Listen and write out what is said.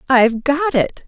I've got it.